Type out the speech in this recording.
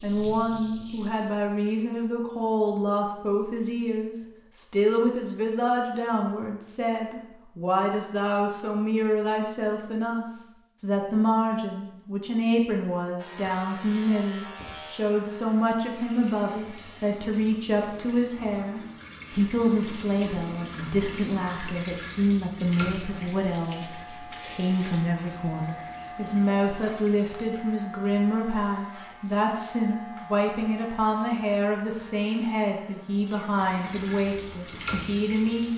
And one who had by reason of the cold lost both his ears, still with his visage downward, said, Why dost thou so mirror thyself in us? So that the margin, which an apron was down from the middle, showed so much of him above it, that to reach up to his hair. He threw over sleigh bell as the distant laughter that seemed like the mirth of wood elves came from every corner. His mouth uplifted from his grim repast, that sinner wiping it upon the hair of the same head that he behind had wasted, as he to me